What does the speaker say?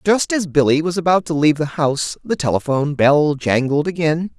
Just as Billy was about to leave the house, the telephone bell jangled again.